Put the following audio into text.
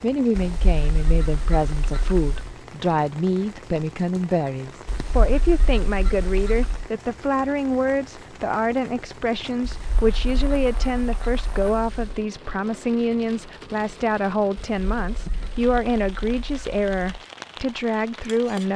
Many women came and made them presents of food, dried meat, pemmican, and berries. For if you think, my good reader, that the flattering words, the ardent expressions, which usually attend the first go-off of these promising unions last out a whole 10 months, you are in egregious error. To drag through another